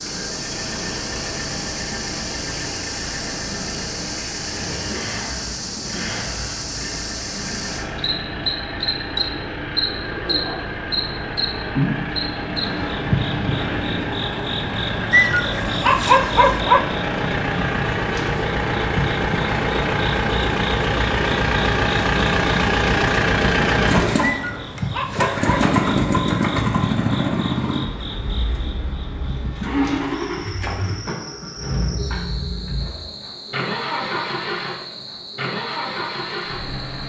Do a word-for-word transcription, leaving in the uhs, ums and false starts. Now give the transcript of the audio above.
(no speech)